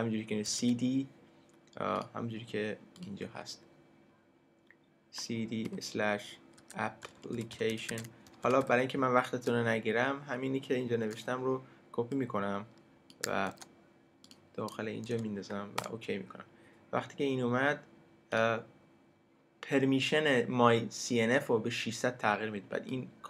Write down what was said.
همینجوری که cd همینجوری که اینجا هست cd/application. حالا برای اینکه من وقتتون رو نگیرم همینی که اینجا نوشتم رو کپی میکنم و داخل اینجا میندازم و اوکی میکنم. وقتی که این اومد پرمیشن مای CNF رو به 600 تغییر میده. بعد این